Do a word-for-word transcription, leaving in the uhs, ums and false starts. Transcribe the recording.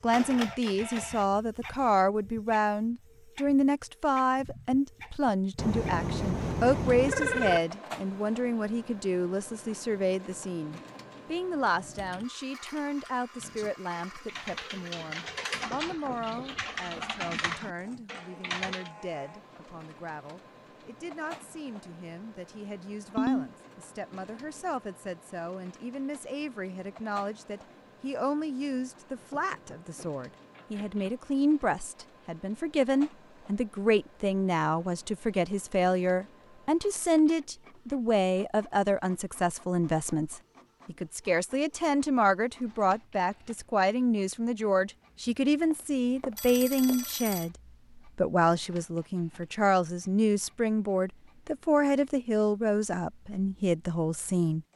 Glancing at these, he saw that the car would be round during the next five and plunged into action. Oak raised his head and, wondering what he could do, listlessly surveyed the scene. Being the last down, she turned out the spirit lamp that kept them warm. On the morrow, as Charles returned, leaving Leonard dead upon the gravel, it did not seem to him that he had used violence. His stepmother herself had said so, and even Miss Avery had acknowledged that he only used the flat of the sword. He had made a clean breast, had been forgiven, and the great thing now was to forget his failure and to send it the way of other unsuccessful investments. He could scarcely attend to Margaret, who brought back disquieting news from the George. She could even see the bathing shed. But while she was looking for Charles's new springboard, the forehead of the hill rose up and hid the whole scene.